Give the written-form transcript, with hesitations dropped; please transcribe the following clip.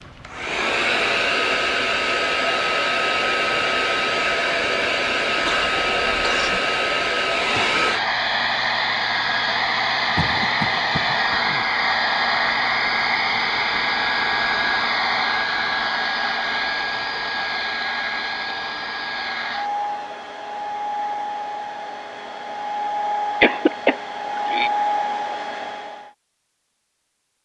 (no speech)